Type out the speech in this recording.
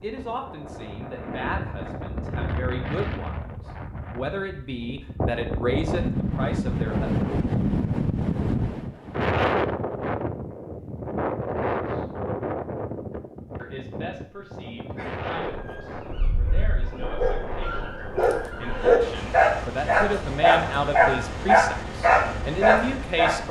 It is often seen that bad husbands have very good wives, whether it be that it raiseth the price of their husband. Is best perceived in privateness, for there is no expectation in action, for that putteth a man out of his precepts, and in a new case